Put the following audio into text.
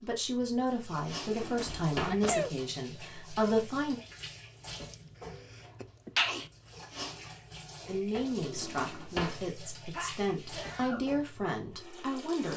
But she was notified for the first time on this occasion of the finding and mainly struck with its extent. My dear friend, I wonder